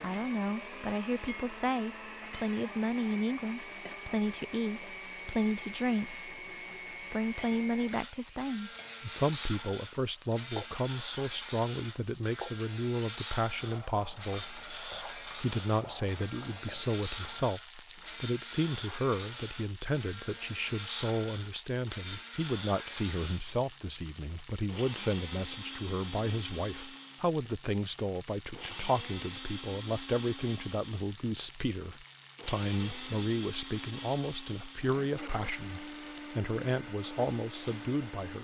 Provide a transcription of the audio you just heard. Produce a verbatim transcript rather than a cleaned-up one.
I don't know, but I hear people say, plenty of money in England, plenty to eat, plenty to drink, bring plenty of money back to Spain. For some people, a first love will come so strongly that it makes a renewal of the passion impossible. He did not say that it would be so with himself, but it seemed to her that he intended that she should so understand him. He would not see her himself this evening, but he would send a message to her by his wife. How would the things go if I took to talking to the people and left everything to that little goose Peter? Time Marie was speaking almost in a fury of passion, and her aunt was almost subdued by her.